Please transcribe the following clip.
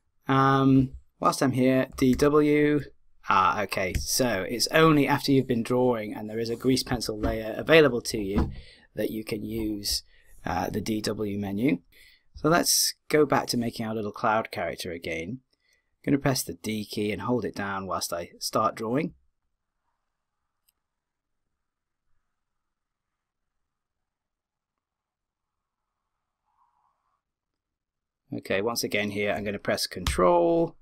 Whilst I'm here, DW. Okay, so it's only after you've been drawing and there is a grease pencil layer available to you that you can use the DW menu. So let's go back to making our little cloud character again. I'm going to press the D key and hold it down whilst I start drawing. Okay, once again here I'm going to press Control